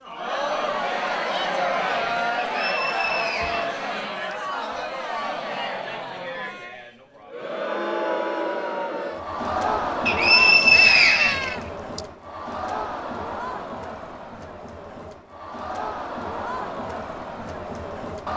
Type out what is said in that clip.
(no speech)